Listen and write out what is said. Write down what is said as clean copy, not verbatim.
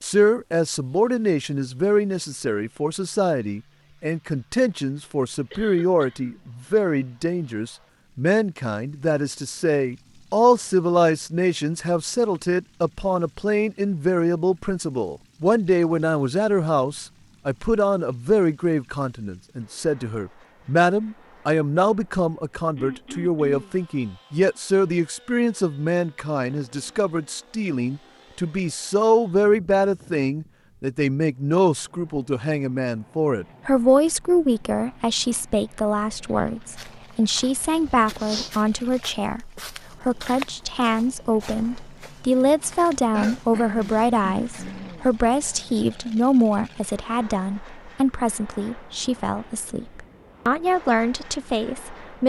Sir, as subordination is very necessary for society, and contentions for superiority very dangerous, mankind, that is to say, all civilized nations have settled it upon a plain invariable principle. One day when I was at her house, I put on a very grave countenance and said to her, Madam, I am now become a convert to your way of thinking. Yet, sir, the experience of mankind has discovered stealing to be so very bad a thing that they make no scruple to hang a man for it. Her voice grew weaker as she spake the last words, and she sank backward onto her chair. Her clenched hands opened. The lids fell down over her bright eyes. Her breast heaved no more as it had done, and presently she fell asleep. Not yet learned to face